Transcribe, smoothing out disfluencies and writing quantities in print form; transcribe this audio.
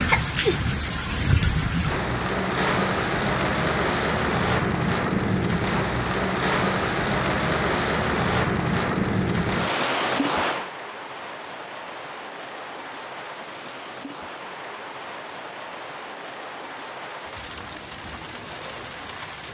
(no speech)